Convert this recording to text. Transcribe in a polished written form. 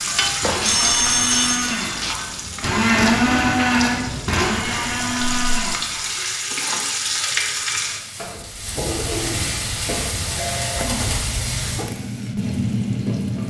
(no speech)